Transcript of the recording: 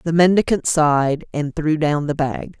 The mendicant sighed and threw down the bag.